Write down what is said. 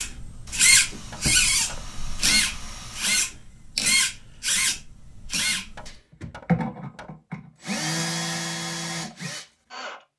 (no speech)